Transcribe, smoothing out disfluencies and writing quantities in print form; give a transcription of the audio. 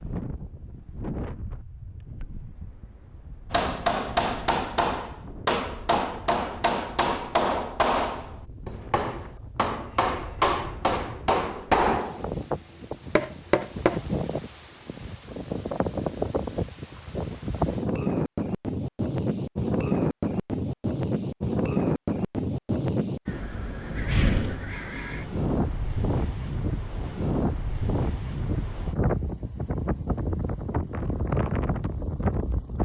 (no speech)